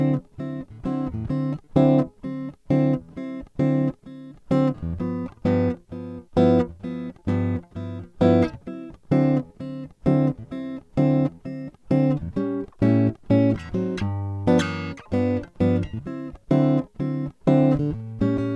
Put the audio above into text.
(no speech)